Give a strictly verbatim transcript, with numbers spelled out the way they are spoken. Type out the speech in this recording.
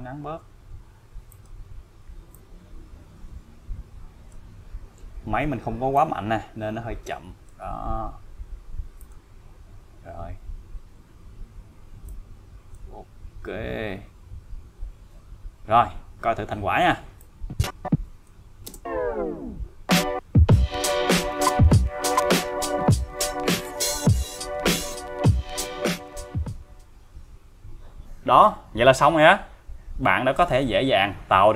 ngắn bớt. Máy mình không có quá mạnh nè nên nó hơi chậm đó. Rồi ok, rồi coi thử thành quả nha. Đó, vậy là xong rồi á. Bạn đã có thể dễ dàng tạo